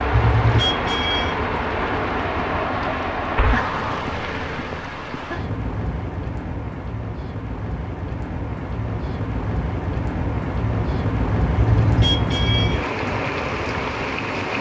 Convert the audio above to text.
(no speech)